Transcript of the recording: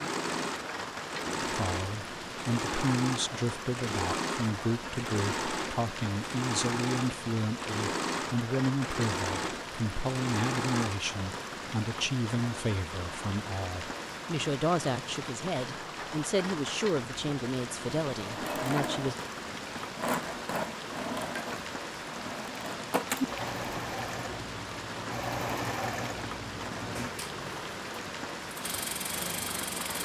Paul and the twins drifted about from group to group, talking easily and fluently and winning approval, compelling admiration, and achieving favor from all. Monsieur Darzac shook his head and said he was sure of the chambermaid's fidelity and that she was...